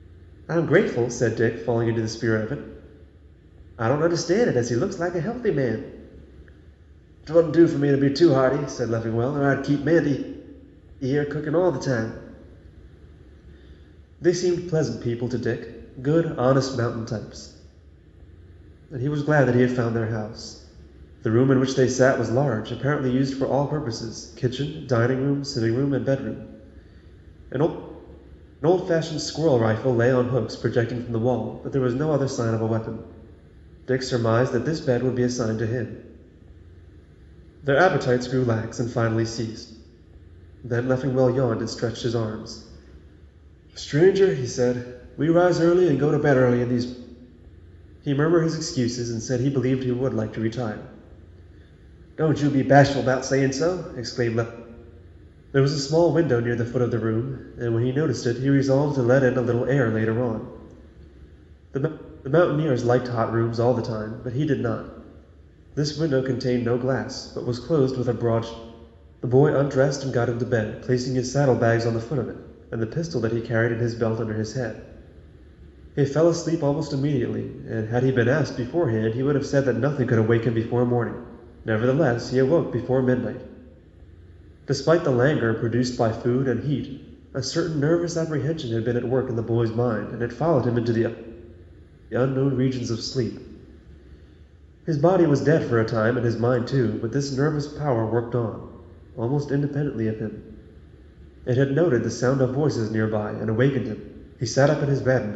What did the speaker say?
I'm grateful, said Dick, falling into the spirit of it. I don't understand it, as he looks like a healthy man. It wouldn't do for me to be too hearty, said Leffingwell, or I'd keep Mandy here cooking all the time. They seemed pleasant people to Dick, good, honest mountain types. And he was glad that he had found their house. The room in which they sat was large, apparently used for all purposes, kitchen, dining room, sitting room, and bedroom. An old-fashioned squirrel rifle lay on hooks projecting from the wall, but there was no other sign of a weapon. Dick surmised that this bed would be assigned to him. Their appetites grew lax and finally ceased. Then Leffingwell yawned and stretched his arms. Stranger, he said, we rise early and go to bed early in these... He murmured his excuses and said he believed he would like to retire. Don't you be bashful about saying so, exclaimed Leffingwell. There was a small window near the foot of the room, and when he noticed it, he resolved to let in a little air later on. The mountaineers liked hot rooms all the time, but he did not. This window contained no glass, but was closed with a broad... The boy undressed and got into bed, placing his saddlebags on the foot of it, and the pistol that he carried in his belt under his head. He fell asleep almost immediately, and had he been asked beforehand, he would have said that nothing could awake him before morning. Nevertheless, he awoke before midnight. Despite the languor produced by food and heat, a certain nervous apprehension had been at work in the boy's mind, and had followed him into the unknown regions of sleep. His body was dead for a time, and his mind too, but this nervous power worked on, almost independently of him. It had noted the sound of voices nearby and awakened him. He sat up in his bed and